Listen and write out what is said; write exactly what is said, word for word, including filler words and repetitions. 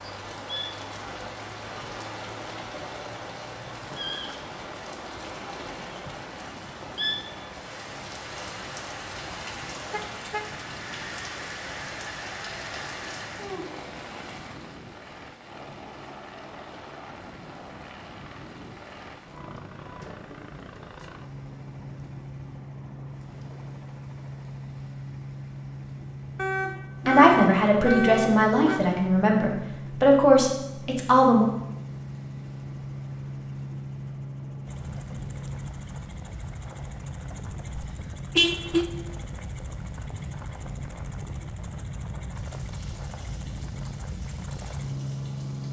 And I've never had a pretty dress in my life that I can remember. But of course, it's all the more...